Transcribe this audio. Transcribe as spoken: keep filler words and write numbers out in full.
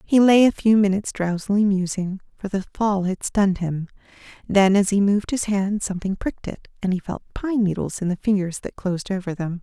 He lay a few minutes drowsily musing, for the fall had stunned him. Then, as he moved his hand, something pricked it, and he felt pine needles in the fingers that closed over them.